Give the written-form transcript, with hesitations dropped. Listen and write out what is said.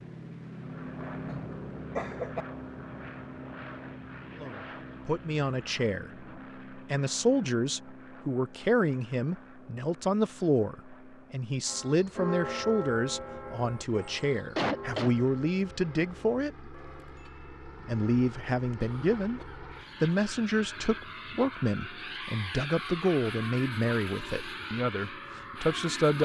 Put me on a chair, and the soldiers who were carrying him knelt on the floor, and he slid from their shoulders onto a chair. Have we your leave to dig for it? And leave having been given, the messengers took workmen and dug up the gold and made merry with it. The other touched the stud